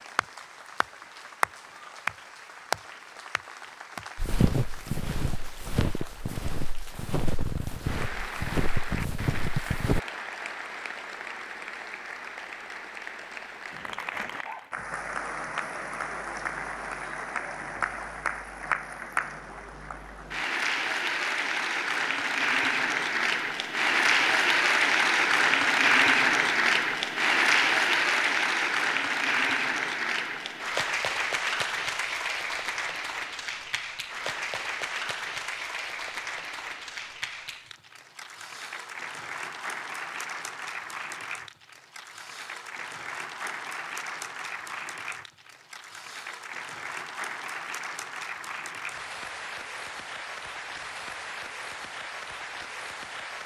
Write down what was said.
(no speech)